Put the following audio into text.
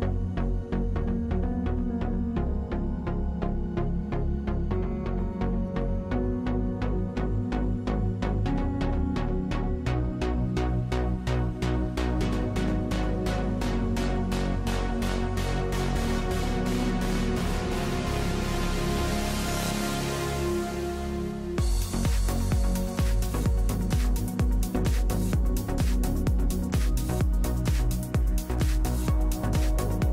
(no speech)